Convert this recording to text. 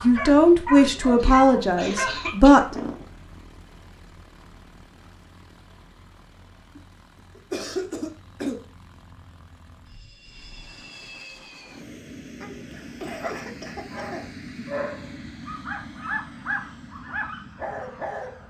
You don't wish to apologize, but...